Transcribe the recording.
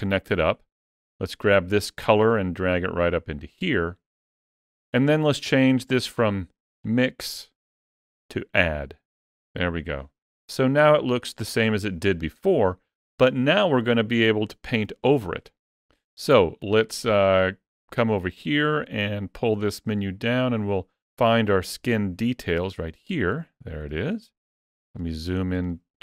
connected up. Let's grab this color and drag it right up into here. And then let's change this from mix to add. There we go. So now it looks the same as it did before, but now we're going to be able to paint over it. So let's come over here and pull this menu down, and we'll find our skin details right here. There it is. Let me zoom in